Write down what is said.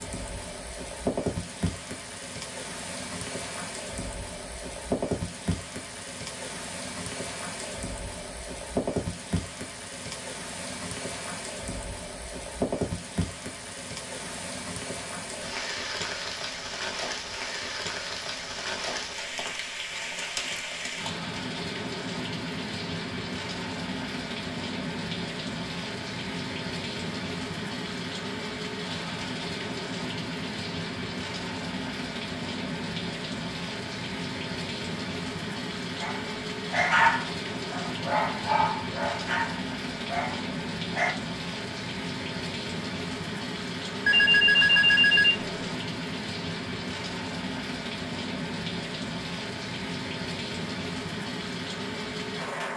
(no speech)